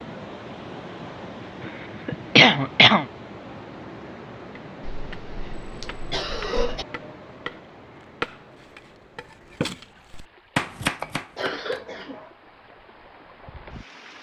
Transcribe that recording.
(no speech)